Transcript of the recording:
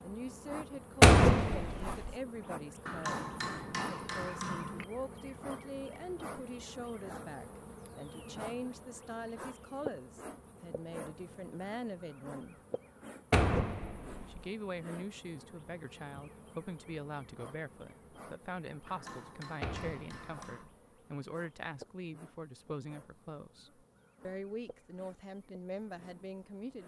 The new third had caused him to look at everybody's clothes. It caused him to walk differently and to put his shoulders back, and to change the style of his collars. It had made a different man of Edwin. She gave away her new shoes to a beggar child, hoping to be allowed to go barefoot, but found it impossible to combine charity and comfort, and was ordered to ask leave before disposing of her clothes. Very weak, the Northampton member had been committed